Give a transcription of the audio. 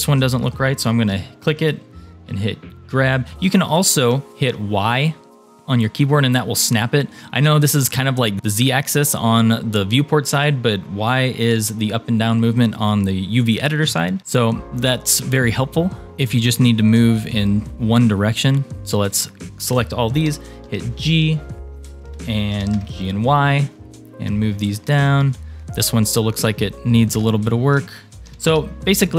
This one doesn't look right, so I'm gonna click it and hit grab. You can also hit Y on your keyboard and that will snap it. I know this is kind of like the Z axis on the viewport side, but Y is the up and down movement on the UV editor side. So that's very helpful if you just need to move in one direction. So let's select all these, hit G and Y and move these down. This one still looks like it needs a little bit of work. So basically